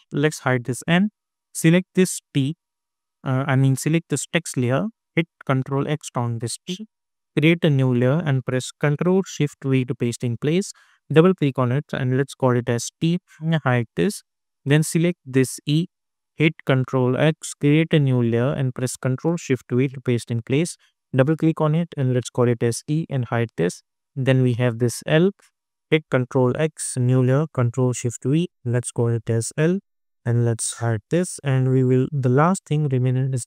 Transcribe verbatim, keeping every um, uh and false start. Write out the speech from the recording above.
let's hide this N, select this T, uh, I mean select this text layer, hit Control X on this T, create a new layer and press Control Shift V to paste in place. Double click on it and let's call it as T, hide this. Then select this E, hit Control X, create a new layer and press Control Shift V to paste in place. Double click on it and let's call it as E and hide this. Then we have this L, hit Control X, new layer, Control Shift V, let's call it as L and let's hide this. And we will, the last thing remaining is